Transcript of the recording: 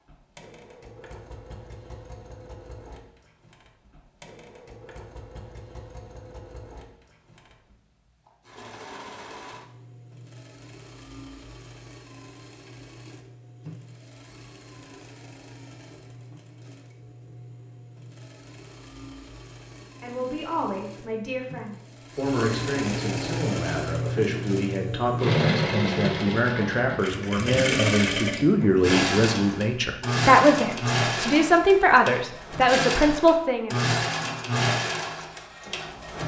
And will be always my dear friends. Former experience in a similar matter of official duty had taught those Mexicans that the American trappers were men of a peculiarly resolute nature. That was it. To do something for others. That was the principal thing in life.